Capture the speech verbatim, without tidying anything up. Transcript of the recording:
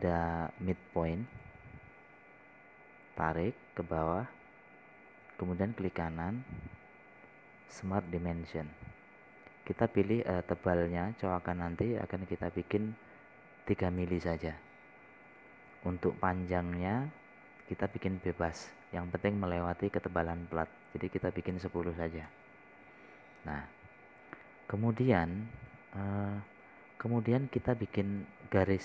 ada midpoint, tarik ke bawah, kemudian klik kanan, smart dimension. Kita pilih uh, tebalnya coakan, nanti akan kita bikin tiga mili saja. Untuk panjangnya kita bikin bebas, yang penting melewati ketebalan plat, jadi kita bikin sepuluh saja. Nah, kemudian uh, kemudian kita bikin garis